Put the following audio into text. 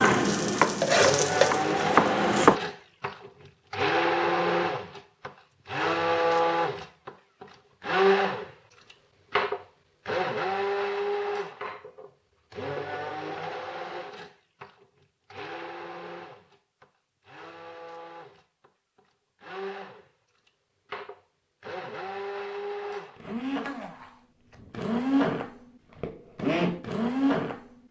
(no speech)